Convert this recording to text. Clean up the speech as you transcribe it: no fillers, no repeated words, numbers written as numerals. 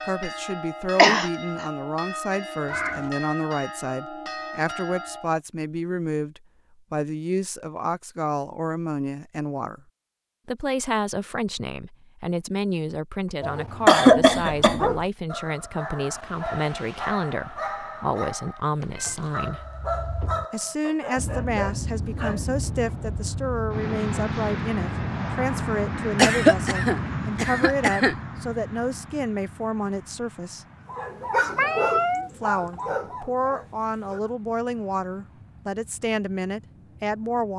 Carpets should be thoroughly beaten on the wrong side first and then on the right side, after which spots may be removed by the use of oxgall or ammonia and water. The place has a French name, and its menus are printed on a card the size of a life insurance company's complimentary calendar. Always an ominous sign. As soon as the mass has become so stiff that the stirrer remains upright in it, transfer it to another vessel and cover it up so that no skin may form on its surface. Flour. Pour on a little boiling water, let it stand a minute, add more water.